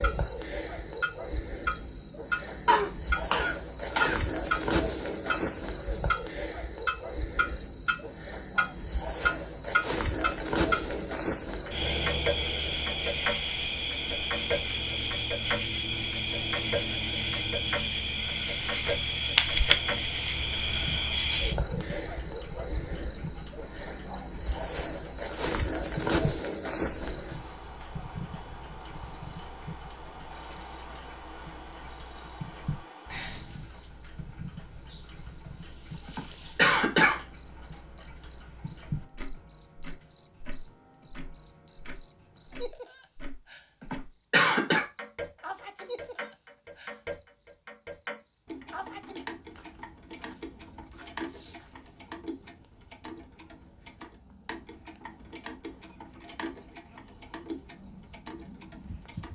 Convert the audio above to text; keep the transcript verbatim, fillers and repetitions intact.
(no speech)